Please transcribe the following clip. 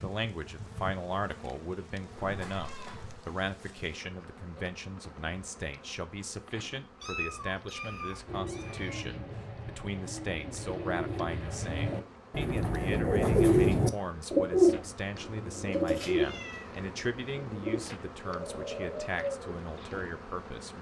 The language of the final article would have been quite enough. The ratification of the conventions of 9 states shall be sufficient for the establishment of this Constitution between the states so ratifying the same, and reiterating in many forms what is substantially the same idea, and attributing the use of the terms which he attacks to an ulterior purpose